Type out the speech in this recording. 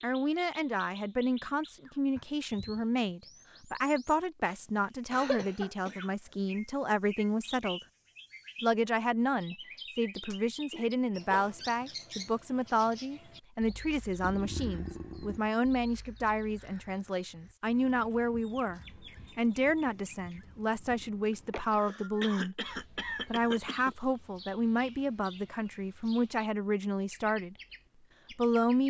Arowhena and I had been in constant communication through her maid, but I had thought it best not to tell her the details of my scheme till everything was settled. Luggage I had none, save the provisions hidden in the ballast bag, the books of mythology, and the treatises on the machines, with my own manuscript diaries and translations. I knew not where we were, and dared not descend, lest I should waste the power of the balloon, but I was half hopeful that we might be above the country from which I had originally started. Below me